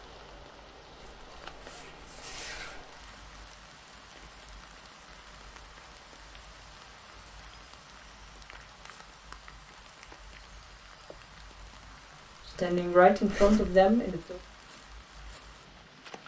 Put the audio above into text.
Standing right in front of them in the